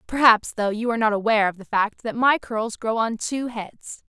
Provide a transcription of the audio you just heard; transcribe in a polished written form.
Perhaps, though, you are not aware of the fact that my curls grow on 2 heads.